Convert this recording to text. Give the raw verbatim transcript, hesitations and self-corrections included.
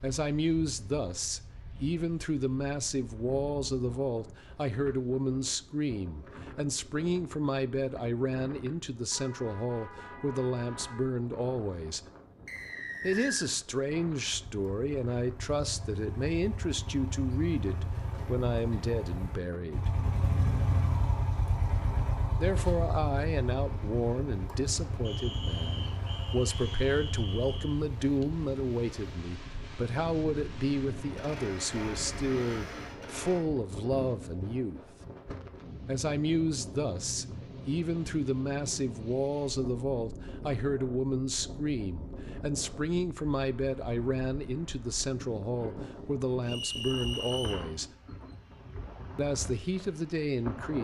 As I mused thus, even through the massive walls of the vault, I heard a woman scream, and springing from my bed, I ran into the central hall where the lamps burned always. It is a strange story, and I trust that it may interest you to read it when I am dead and buried. Therefore I, an outworn and disappointed man, was prepared to welcome the doom that awaited me. But how would it be with the others who were still full of love and youth? As I mused thus, even through the massive walls of the vault, I heard a woman scream, and springing from my bed, I ran into the central hall where the lamps burned always. As the heat of the day increased,